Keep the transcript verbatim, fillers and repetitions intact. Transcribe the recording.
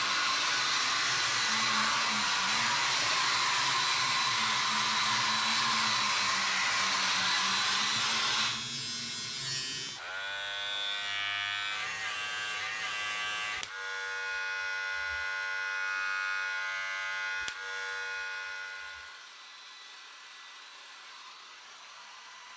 (no speech)